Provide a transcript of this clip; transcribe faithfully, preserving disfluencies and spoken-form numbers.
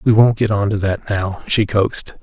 "We won't get onto that now," she coaxed.